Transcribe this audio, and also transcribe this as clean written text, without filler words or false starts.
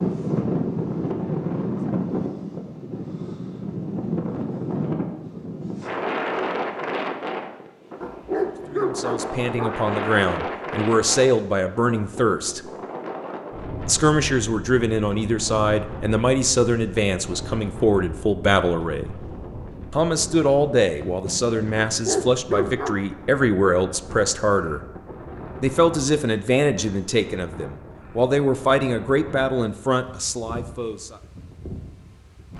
Themselves panting upon the ground and were assailed by a burning thirst. The skirmishers were driven in on either side, and the mighty Southern advance was coming forward in full battle array. Thomas stood all day while the Southern masses, flushed by victory everywhere else, pressed harder. They felt as if an advantage had been taken of them. While they were fighting a great battle in front, a sly foe